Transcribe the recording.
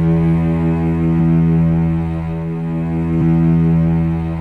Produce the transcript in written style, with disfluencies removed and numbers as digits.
(no speech)